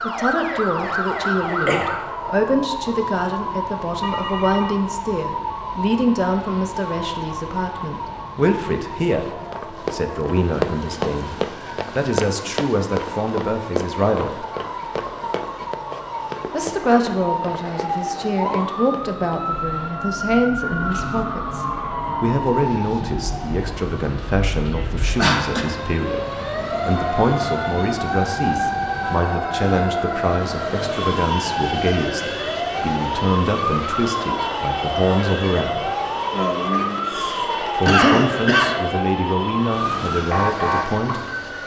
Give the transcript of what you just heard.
The turret door to which he allured opened to the garden at the bottom of a winding stair leading down from Mr. Rashleigh's apartment. "Wilfrid here!" said Rowena in disdain. "That is as true as that Front de Bœuf is his rival." Mr. Butterwell got out of his chair and walked about the room with his hands in his pockets. "We have already noticed the extravagant fashion of the shoes at this period, and the points of Maurice de Bracis might have challenged the prize of extravagance with the gayest, being turned up and twisted like the horns of a ram. For his conference with the Lady Rowena had arrived at a point